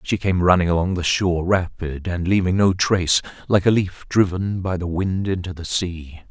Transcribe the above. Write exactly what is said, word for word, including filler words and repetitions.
She came running along the shore, rapid and leaving no trace, like a leaf driven by the wind into the sea.